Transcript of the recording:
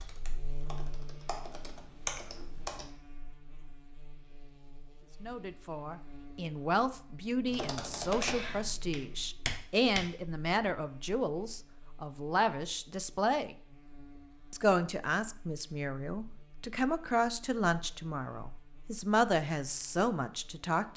It's noted for in wealth, beauty, and social prestige, and in the matter of jewels of lavish display. He's going to ask Miss Muriel to come across to lunch tomorrow. His mother has so much to talk